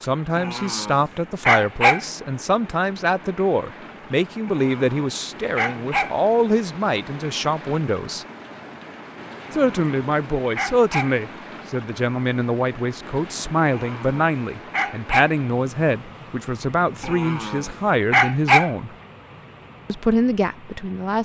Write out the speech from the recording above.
Sometimes he stopped at the fireplace, and sometimes at the door, making believe that he was staring with all his might into shop windows. "Certainly, my boy, certainly," said the gentleman in the white waistcoat, smiling benignly, and patting Noah's head, which was about 3 inches higher than his own. "Just put in the gap between the last